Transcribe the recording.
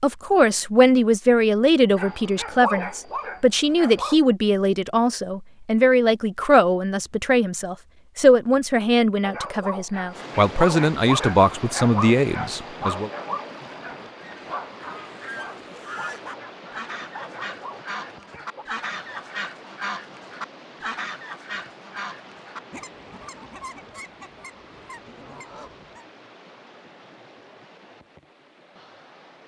Of course, Wendy was very elated over Peter's cleverness, but she knew that he would be elated also, and very likely crow and thus betray himself, so at once her hand went out to cover his mouth. While president, I used to box with some of the aides, as well.